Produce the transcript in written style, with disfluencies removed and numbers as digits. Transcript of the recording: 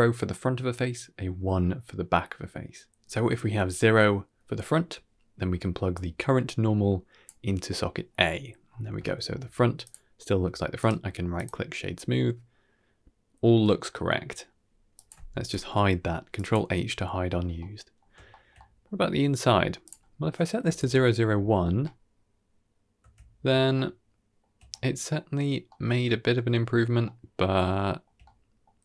0 for the front of a face, a 1 for the back of a face. So if we have 0 for the front, then we can plug the current normal into socket A. And there we go. So the front still looks like the front. I can right click shade smooth. All looks correct. Let's just hide that. Control H to hide unused. What about the inside? Well, if I set this to 001, then it's certainly made a bit of an improvement, but